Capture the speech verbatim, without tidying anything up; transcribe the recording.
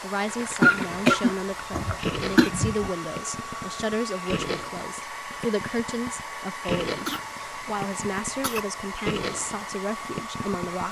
The rising sun now shone on the cliff, and they could see the windows, the shutters of which were closed, through the curtains of foliage, while his master with his companions sought a refuge among the rocks.